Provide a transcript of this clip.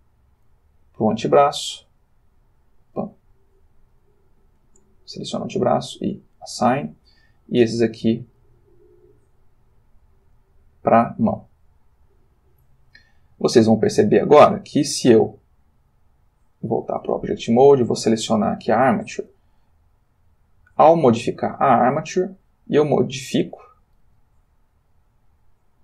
para o antebraço. Seleciono o antebraço e assign. E esses aqui para a mão. Vocês vão perceber agora que se eu voltar para o Object Mode, vou selecionar aqui a Armature. Ao modificar a Armature, eu modifico